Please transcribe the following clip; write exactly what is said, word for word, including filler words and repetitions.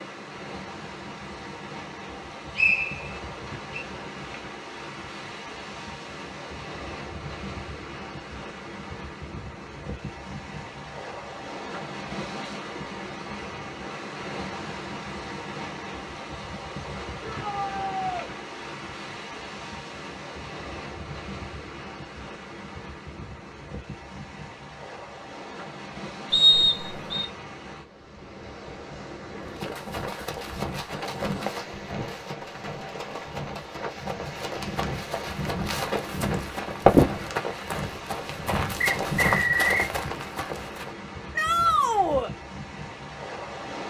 (no speech)